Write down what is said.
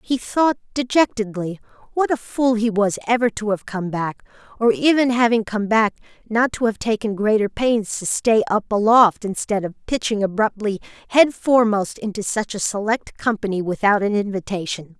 He thought dejectedly what a fool he was ever to have come back, or even having come back not to have taken greater pains to stay up aloft instead of pitching abruptly head foremost into such a select company without an invitation.